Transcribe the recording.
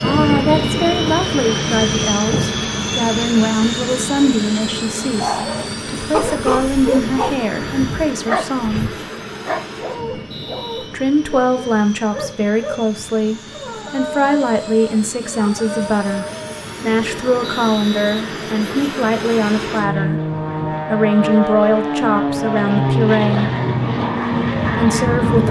Ah, that's very lovely, cried the elves, gathering round little Sunbeam as she ceased, to place a garland in her hair and praise her song. Trim 12 lamb chops very closely, and fry lightly in 6 ounces of butter. Mash through a colander and heap lightly on a platter, arranging broiled chops around the puree, and serve with